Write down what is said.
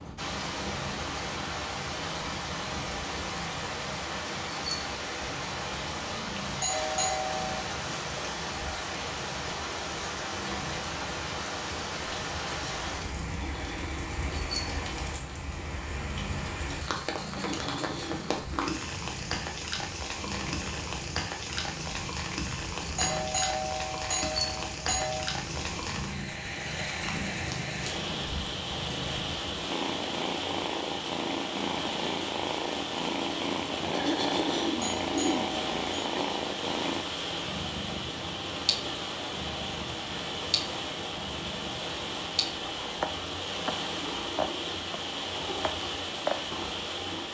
(no speech)